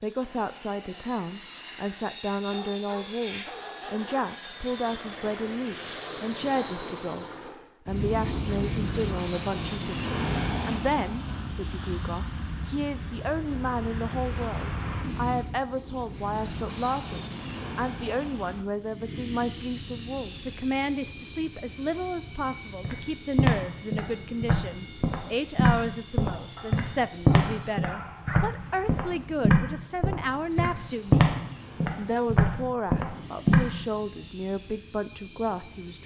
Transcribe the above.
They got outside the town and sat down under an old wall, and Jack pulled out his bread and meat and shared with the dog, and the ass made his dinner on a bunch of thistles. "And then," said the Gruagach, "he is the only man in the whole world I have ever told why I stopped laughing, and the only one who has ever seen my fleece of wool." The command is to sleep as little as possible to keep the nerves in a good condition. 8 hours at the most, and 7 would be better. What earthly good would a 7-hour nap do me? There was a poor ass up to his shoulders near a big bunch of grass he was